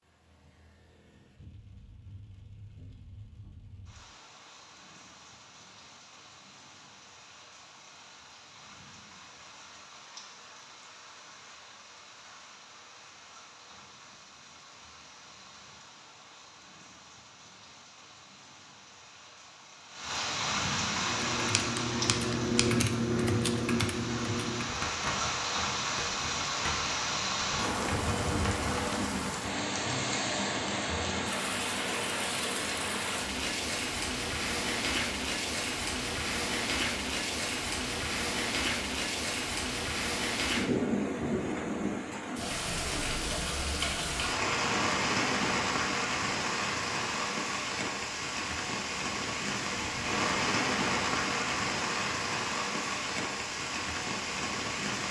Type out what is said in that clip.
(no speech)